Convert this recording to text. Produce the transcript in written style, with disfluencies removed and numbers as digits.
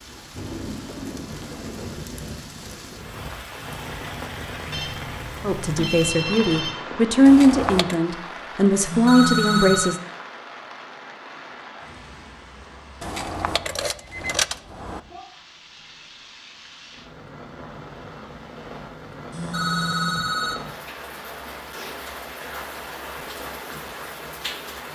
Hope to deface her beauty, returned into England and was flung to the embraces.